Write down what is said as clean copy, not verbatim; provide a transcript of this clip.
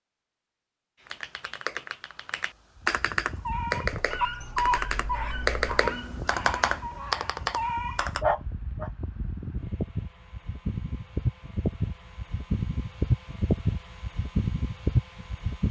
(no speech)